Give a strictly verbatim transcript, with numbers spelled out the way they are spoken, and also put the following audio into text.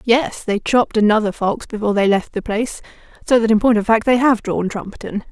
Yes, they chopped another fox before they left the place, so that in point of fact they have drawn Trumpeton.